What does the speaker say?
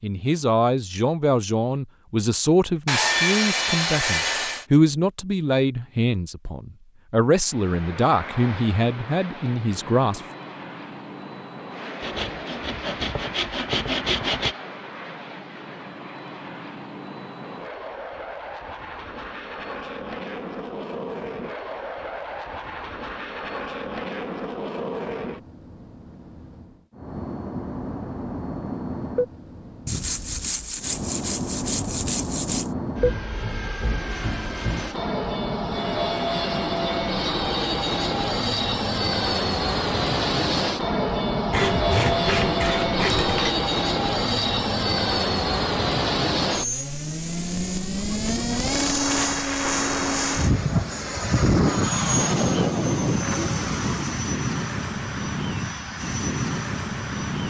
In his eyes, Jean Valjean was a sort of mysterious combatant who was not to be laid hands upon, a wrestler in the dark whom he had had in his grasp.